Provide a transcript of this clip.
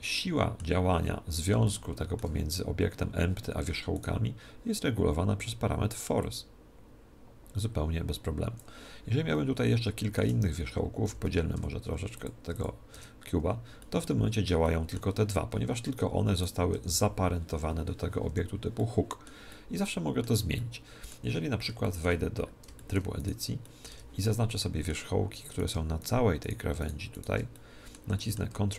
Siła działania związku tego pomiędzy obiektem empty a wierzchołkami jest regulowana przez parametr force. Zupełnie bez problemu. Jeżeli miałbym tutaj jeszcze kilka innych wierzchołków, podzielmy może troszeczkę tego cube'a, to w tym momencie działają tylko te dwa, ponieważ tylko one zostały zaparentowane do tego obiektu typu hook. I zawsze mogę to zmienić. Jeżeli na przykład wejdę do trybu edycji i zaznaczę sobie wierzchołki, które są na całej tej krawędzi tutaj, nacisnę Ctrl